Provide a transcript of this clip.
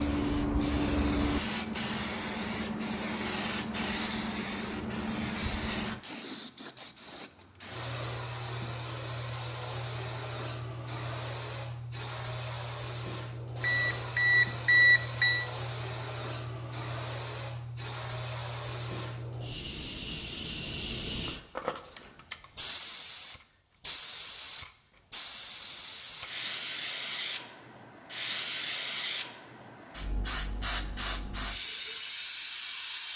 (no speech)